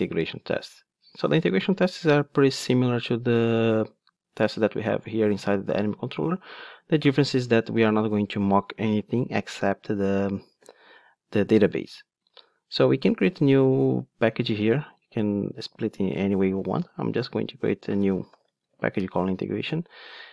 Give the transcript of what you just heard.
integration tests. So the integration tests are pretty similar to the tests that we have here inside the Anime controller. The difference is that we are not going to mock anything except the database. So we can create a new package here. You can split in any way you want. I'm just going to create a new package called integration.